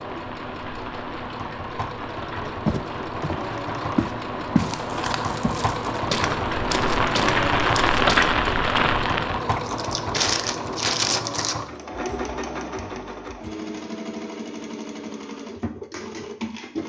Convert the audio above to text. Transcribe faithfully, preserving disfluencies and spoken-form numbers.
(no speech)